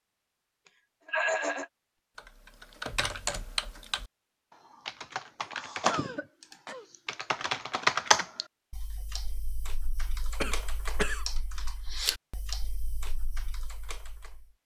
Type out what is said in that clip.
(no speech)